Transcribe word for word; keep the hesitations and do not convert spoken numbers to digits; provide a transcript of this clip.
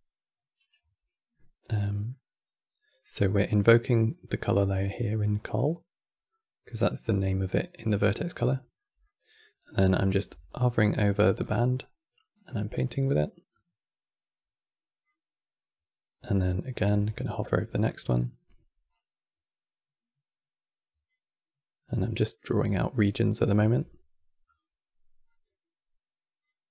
Um, so we're invoking the color layer here in col, because that's the name of it in the vertex color. And then I'm just hovering over the band and I'm painting with it. And then again, going to hover over the next one. And I'm just drawing out regions at the moment.